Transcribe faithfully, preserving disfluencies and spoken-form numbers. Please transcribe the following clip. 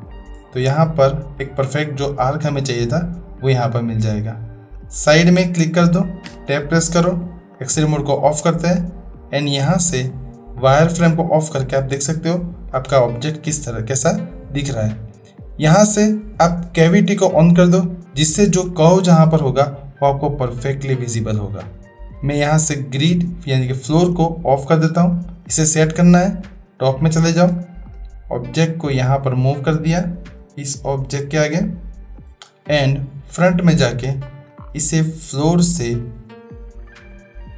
तो यहाँ पर एक परफेक्ट जो आर्क हमें चाहिए था वो यहाँ पर मिल जाएगा। साइड में क्लिक कर दो, टैब प्रेस करो, एक्सट्रीम मोड को ऑफ करते हैं एंड यहाँ से वायर फ्रेम को ऑफ करके आप देख सकते हो आपका ऑब्जेक्ट किस तरह कैसा दिख रहा है। यहाँ से आप कैविटी को ऑन कर दो, जिससे जो कर्व जहाँ पर होगा वो आपको परफेक्टली विजिबल होगा। मैं यहाँ से ग्रिड यानी कि फ्लोर को ऑफ कर देता हूँ। इसे सेट करना है, टॉप में चले जाओ, ऑब्जेक्ट को यहाँ पर मूव कर दिया इस ऑब्जेक्ट के आगे एंड फ्रंट में जाके इसे फ्लोर से